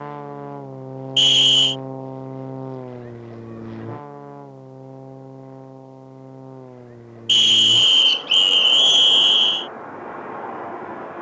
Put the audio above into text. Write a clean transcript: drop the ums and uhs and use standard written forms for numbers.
(no speech)